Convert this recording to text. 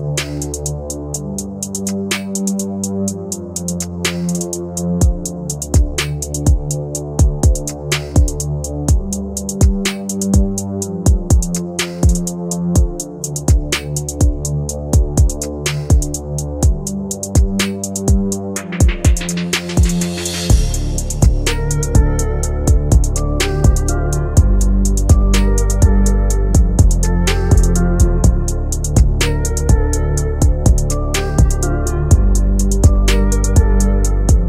(no speech)